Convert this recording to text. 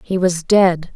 He was dead.